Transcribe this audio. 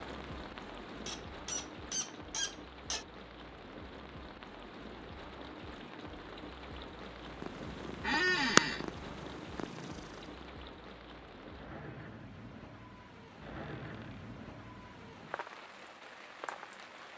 (no speech)